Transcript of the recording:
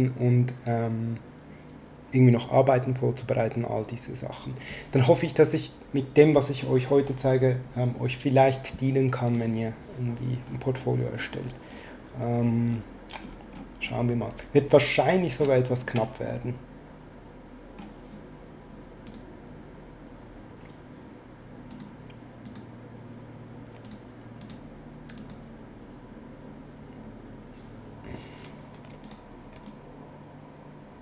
und irgendwie noch Arbeiten vorzubereiten, all diese Sachen. Dann hoffe ich, dass ich mit dem, was ich euch heute zeige, euch vielleicht dienen kann, wenn ihr irgendwie ein Portfolio erstellt. Schauen wir mal. Wird wahrscheinlich sogar etwas knapp werden.